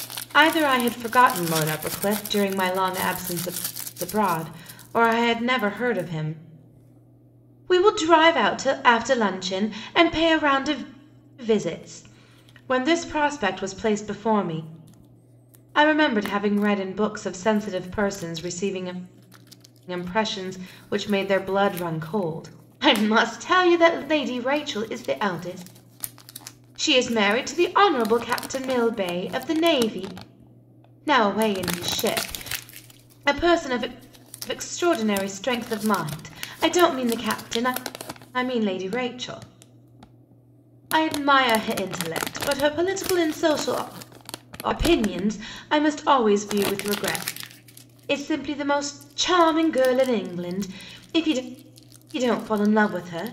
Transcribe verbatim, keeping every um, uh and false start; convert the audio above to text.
Either I had forgotten Lord Uppercliff during my long absence abroad, or I had never heard of him. "We will drive out till after luncheon, and pay a round of visits." When this prospect was placed before me, I remembered having read in books of sensitive persons receiving impressions which made their blood run cold. "I must tell you that Lady Rachel is the eldest. She is married to the Honourable Captain Millbay of the Navy, now away in his ship, a person of, of extraordinary strength of mind. I don't mean the captain, I, I mean Lady Rachel. I admire her intellect, but her political and social opinions I must always view with regret. It's simply the most charming girl in England. If you, if you don't fall in love with her,